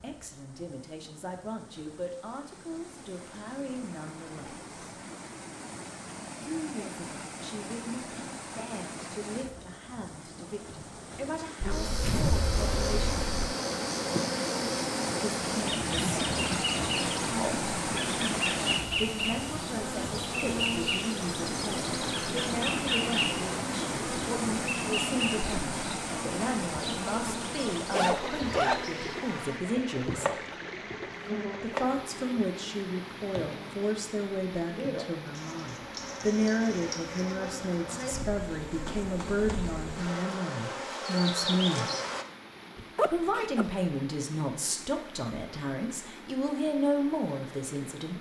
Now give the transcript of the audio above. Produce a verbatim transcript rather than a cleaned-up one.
Excellent imitations, I grant you, but articles do carry nonetheless. Two years ago, she would not have dared to lift a hand to victim, no matter how small the operation. His mental process is filled with meanings of pleasure, but now for the rest of what will soon depend. The landlord must be unacquainted with the cause of his injuries. The thoughts from which she recoiled forced their way back into her mind. The narrative of her nursemaid's discovery became a burden on her memory once more. Providing payment is not stopped on Ed Harris, you will hear no more of this incident.